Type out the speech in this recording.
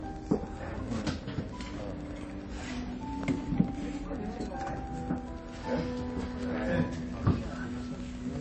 (no speech)